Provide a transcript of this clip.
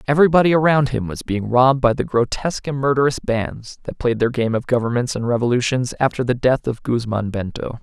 Everybody around him was being robbed by the grotesque and murderous bands that played their game of governments and revolutions after the death of Guzman Bento.